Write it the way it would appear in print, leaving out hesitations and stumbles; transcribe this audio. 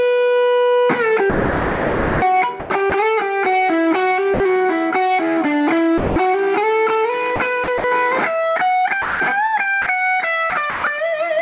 (no speech)